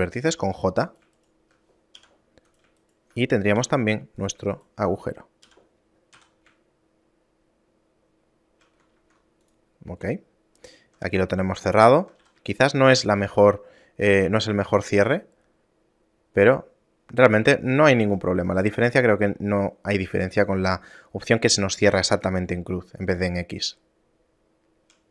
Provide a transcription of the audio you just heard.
vértices con J. Y tendríamos también nuestro agujero. Ok. Aquí lo tenemos cerrado. Quizás no es el mejor cierre, pero realmente no hay ningún problema. La diferencia, creo que no hay diferencia con la opción que se nos cierra exactamente en cruz en vez de en X.